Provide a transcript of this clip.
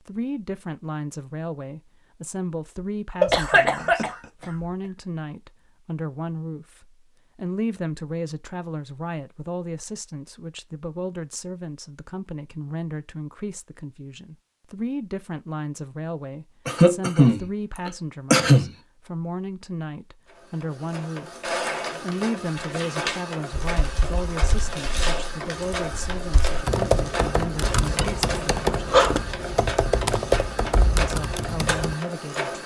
3 different lines of railway assemble 3 passenger lines from morning to night under one roof, and leave them to raise a traveller's riot with all the assistance which the bewildered servants of the company can render to increase the confusion. 3 different lines of railway assemble 3 passenger lines from morning to night under one roof, and leave them to raise a traveller's riot with all the assistance which the bewildered servants of the company can render to increase the confusion. Thus, how well mitigated